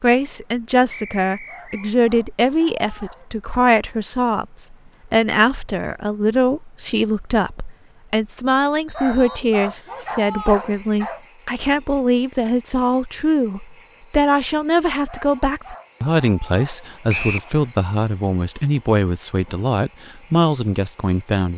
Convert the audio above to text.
Grace and Jessica exerted every effort to quiet her sobs, and after a little she looked up, and smiling through her tears, said brokenly, "I can't believe that it's all true, that I shall never have to go back." The hiding place, as would have filled the heart of almost any boy with sweet delight, Miles and Gascoyne found